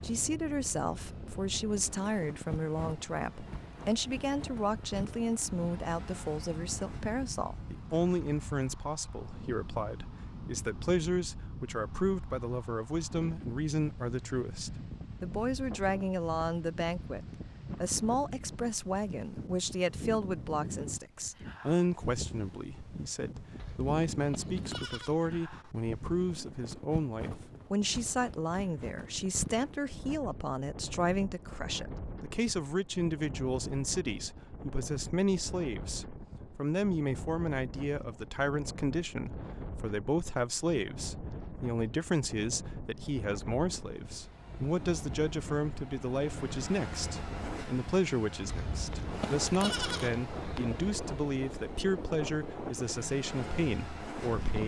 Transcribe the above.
She seated herself, for she was tired from her long tramp, and she began to rock gently and smooth out the folds of her silk parasol. The only inference possible, he replied, is that pleasures which are approved by the lover of wisdom and reason are the truest. The boys were dragging along the banquet, a small express wagon which they had filled with blocks and sticks. Unquestionably, he said, the wise man speaks with authority when he approves of his own life. When she saw it lying there, she stamped her heel upon it, striving to crush it. The case of rich individuals in cities who possess many slaves. From them you may form an idea of the tyrant's condition, for they both have slaves. The only difference is that he has more slaves. And what does the judge affirm to be the life which is next, and the pleasure which is next? Let us not, then, be induced to believe that pure pleasure is the cessation of pain, or pain